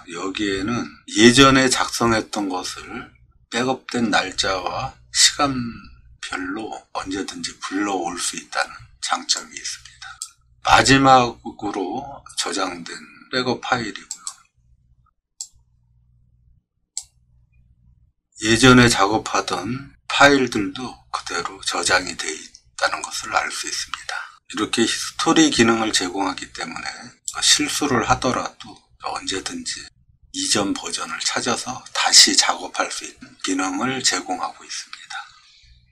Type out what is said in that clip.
여기에는 예전에 작성했던 것을 백업된 날짜와 시간별로 언제든지 불러올 수 있다는 장점이 있습니다. 마지막으로 저장된 백업 파일이고요. 예전에 작업하던 파일들도 그대로 저장이 되어 있다는 것을 알 수 있습니다. 이렇게 히스토리 기능을 제공하기 때문에 실수를 하더라도 언제든지 이전 버전을 찾아서 다시 작업할 수 있는 기능을 제공하고 있습니다.